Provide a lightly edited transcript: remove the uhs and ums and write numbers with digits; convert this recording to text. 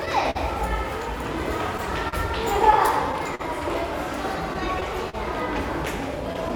(no speech)